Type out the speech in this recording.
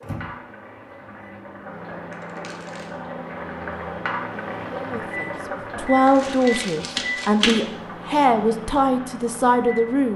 With 12 daughters, and the hair was tied to the side of the room.